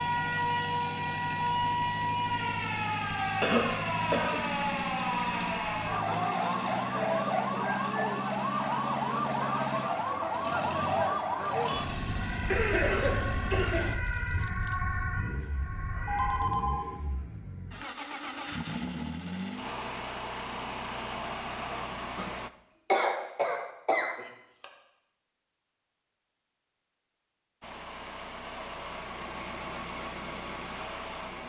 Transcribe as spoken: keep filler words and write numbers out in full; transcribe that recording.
(no speech)